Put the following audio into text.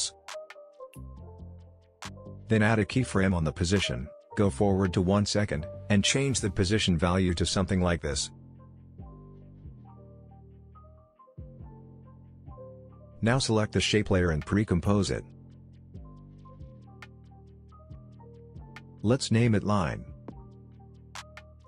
Then add a keyframe on the position, go forward to 1 second, and change the position value to something like this. Now select the shape layer and pre-compose it. Let's name it Line.